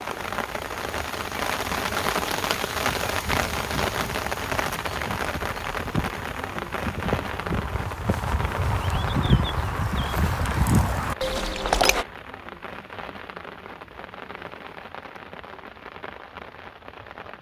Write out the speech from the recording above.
(no speech)